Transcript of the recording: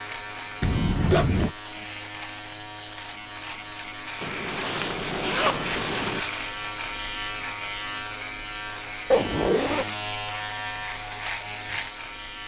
(no speech)